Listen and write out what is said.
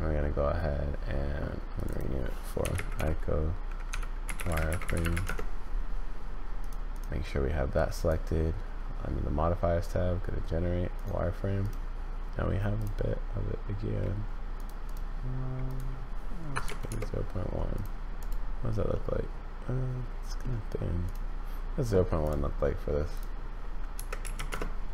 we're going to go ahead and renew it for ICO wireframe. Make sure we have that selected under the modifiers tab. Go to generate wireframe, and we have a bit of it again. 0.1. What does that look like? It's kind of thin. What does 0.1 look like for this?